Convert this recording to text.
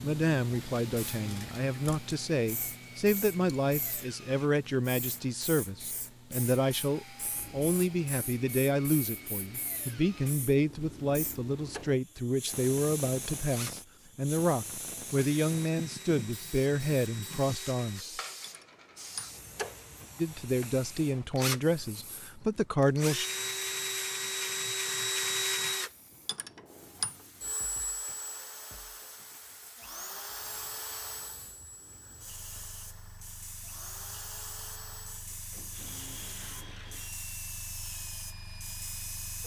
"Madame," replied D'Artagnan, "I have naught to say, save that my life is ever at your Majesty's service, and that I shall only be happy the day I lose it for you." The beacon bathed with light the little strait through which they were about to pass, and the rock where the young man stood with bare head and crossed arms, to their dusty and torn dresses. But the cardinal